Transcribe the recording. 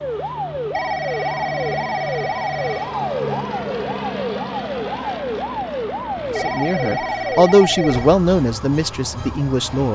Near her, although she was well known as the mistress of the English lord.